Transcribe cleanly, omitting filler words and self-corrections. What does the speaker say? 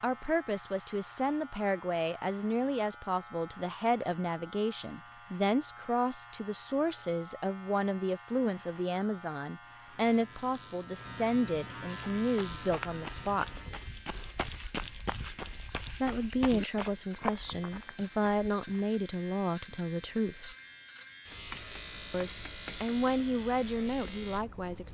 Our purpose was to ascend the Paraguay as nearly as possible to the head of navigation, thence cross to the sources of one of the affluents of the Amazon, and if possible descend it in canoes built on the spot. That would be a troublesome question if I had not made it a law to tell the truth. And when he read your note, he likewise